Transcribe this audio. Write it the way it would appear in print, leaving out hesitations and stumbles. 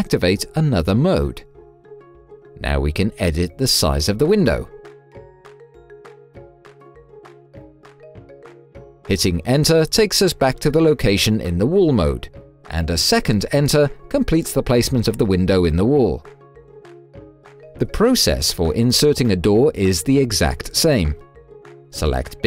activate another mode. Now we can edit the size of the window. Hitting Enter takes us back to the location in the wall mode, and a second Enter completes the placement of the window in the wall. The process for inserting a door is the exact same. Select